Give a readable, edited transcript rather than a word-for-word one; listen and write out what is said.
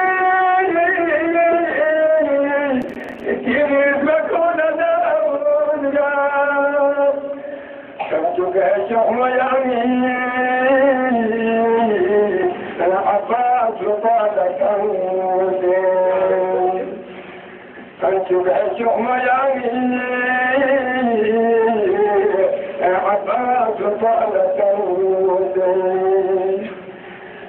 (no speech)